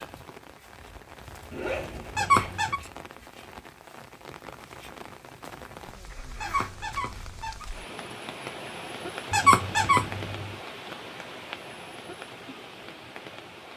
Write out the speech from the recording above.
(no speech)